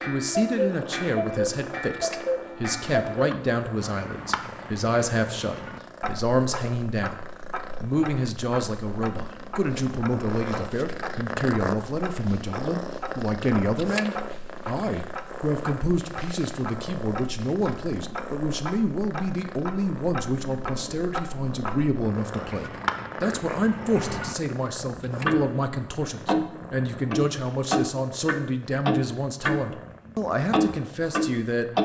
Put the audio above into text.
He was seated in a chair with his head fixed, his cap right down to his eyelids, his eyes half shut, his arms hanging down, moving his jaws like a robot. "Couldn't you promote a lady's affair and carry a love letter from a gentleman, like any other man? I, who have composed pieces for the keyboard which no one plays, but which may well be the only ones which our posterity finds agreeable enough to play. That's what I'm forced to say to myself in the middle of my contortions, and you can judge how much this uncertainty damages one's talent. Well, I have to confess to you that